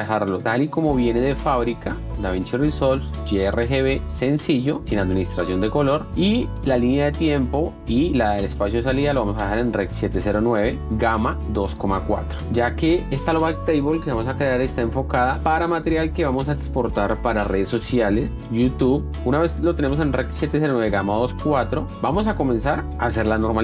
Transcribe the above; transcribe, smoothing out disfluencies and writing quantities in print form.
dejarlo tal y como viene de fábrica, DaVinci Resolve, gRGB sencillo, sin administración de color, y la línea de tiempo y la del espacio de salida lo vamos a dejar en Rec 709 Gamma 2,4, ya que esta Lobac Table que vamos a crear está enfocada para material que vamos a exportar para redes sociales, YouTube. Una vez lo tenemos en Rec 709 Gamma 2,4, vamos a comenzar a hacer la normalización.